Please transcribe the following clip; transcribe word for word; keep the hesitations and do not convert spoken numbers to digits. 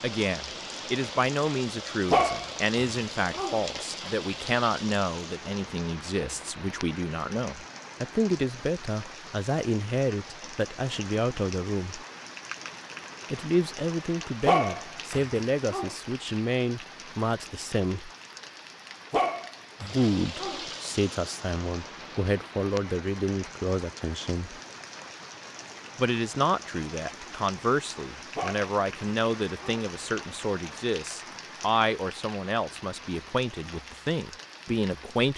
Again, it is by no means a truism, and is in fact false, that we cannot know that anything exists which we do not know. I think it is better, as I inherit, that I should be out of the room. It leaves everything to Bernard, save the legacies which remain much the same. Good, said Sir Simon, who had followed the reading with close attention. But it is not true that, conversely, whenever I can know that a thing of a certain sort exists, I or someone else must be acquainted with the thing. Being acquainted